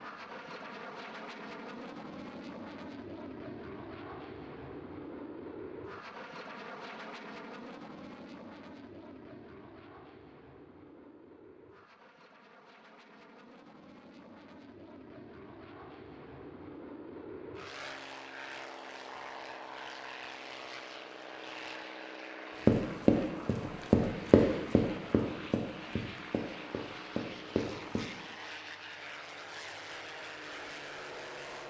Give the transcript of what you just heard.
(no speech)